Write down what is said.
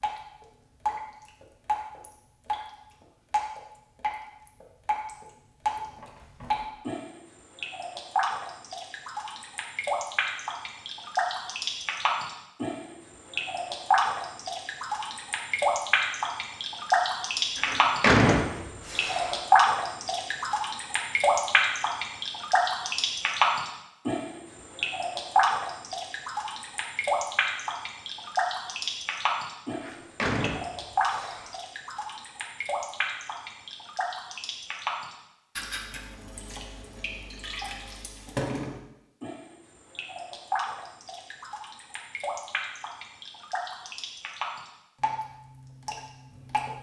(no speech)